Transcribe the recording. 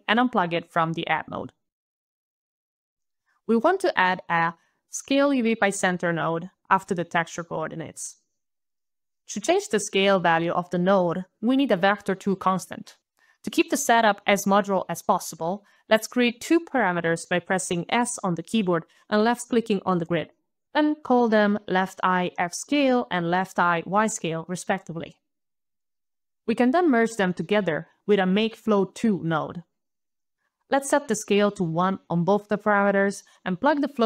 and unplug it from the add node. We want to add a scale UV by center node after the texture coordinates. To change the scale value of the node, we need a vector2 constant. To keep the setup as modular as possible, let's create 2 parameters by pressing S on the keyboard and left-clicking on the grid. Then call them left eye F scale and left eye Y scale respectively. We can then merge them together with a MakeFlow2 node. Let's set the scale to 1 on both the parameters and plug the flow